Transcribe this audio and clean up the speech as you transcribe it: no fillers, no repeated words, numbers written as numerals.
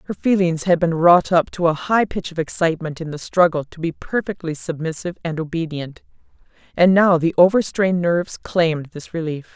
Her feelings had been wrought up to a high pitch of excitement in the struggle to be perfectly submissive and obedient, and now the overstrained nerves claimed this relief.